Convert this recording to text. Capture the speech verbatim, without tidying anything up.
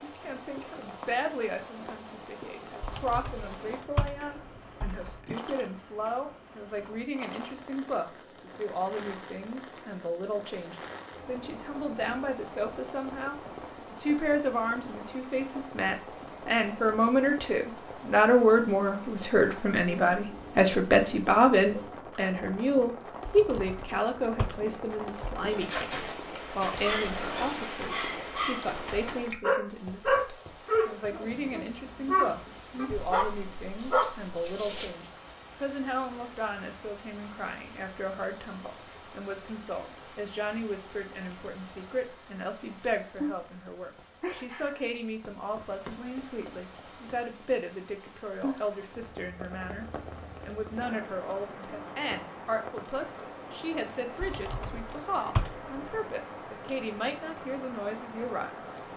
You can't think how badly I sometimes have to hate how cross and ungrateful I am, and how stupid and slow. It was like reading an interesting book to see all the new things and the little changes. Then she tumbled down by the sofa somehow. The two pairs of arms and the two faces met, and for a moment or two not a word more was heard from anybody. As for Betsy Bobbin and her mule, he believed Calico had placed them in the slimy pit, while Anne and her officers he thought safely imprisoned in the pit. It was like reading an interesting book to see all the new things and the little changes. Cousin Helen looked on as Phil came in crying after a hard tumble, and was consoled as Johnny whispered an important secret and Elsie begged for help in her work. She saw Katy meet them all pleasantly and sweetly, without a bit of the dictatorial elder sister in her manner, and with none of her old and, artful puss, she had set Bridget to sweep the hall, on purpose that Katy might not hear the noise of the arrival.